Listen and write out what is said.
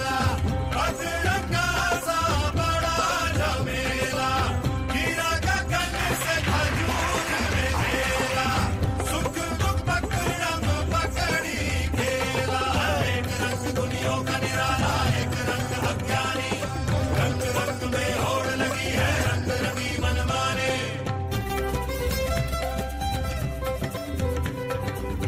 (no speech)